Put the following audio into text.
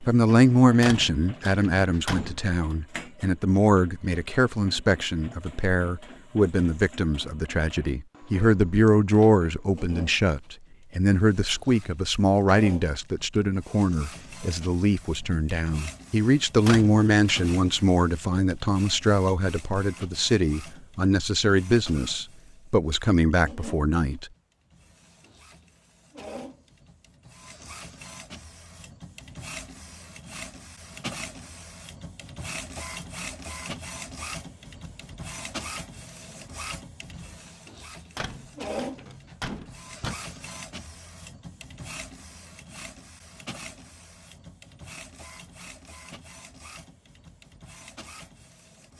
From the Langmore mansion, Adam Adams went to town, and at the morgue made a careful inspection of a pair who had been the victims of the tragedy. He heard the bureau drawers opened and shut, and then heard the squeak of a small writing desk that stood in a corner as the leaf was turned down. He reached the Langmore mansion once more to find that Thomas Strello had departed for the city on necessary business, but was coming back before night.